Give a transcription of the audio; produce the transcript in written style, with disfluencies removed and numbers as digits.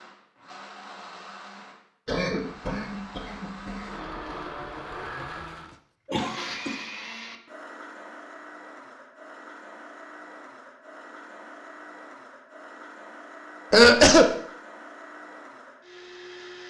(no speech)